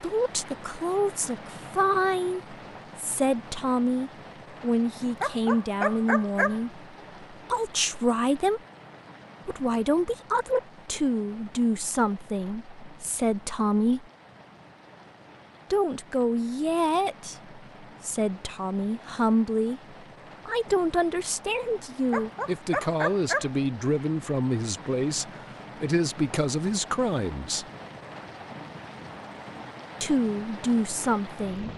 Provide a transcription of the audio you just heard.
Don't the clothes look fine? Said Tommy when he came down in the morning. I'll try them. But why don't the other two do something? Said Tommy. Don't go yet, said Tommy humbly. I don't understand you. If Tikal is to be driven from his place, it is because of his crimes. To do something,